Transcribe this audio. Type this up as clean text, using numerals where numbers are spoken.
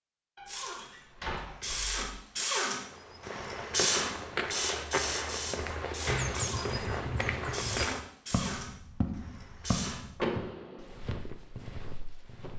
(no speech)